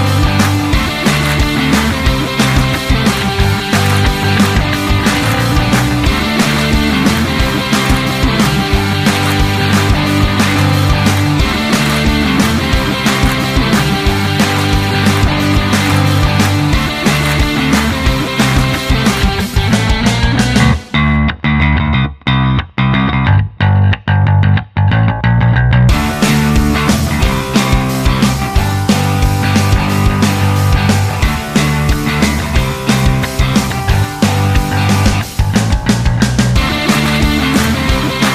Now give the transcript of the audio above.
(no speech)